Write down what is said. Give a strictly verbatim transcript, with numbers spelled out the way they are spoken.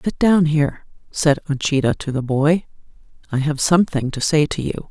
"Sit down here," said Uncheedah to the boy. "I have something to say to you."